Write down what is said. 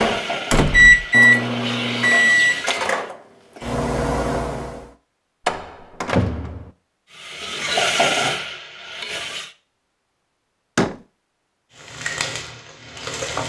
(no speech)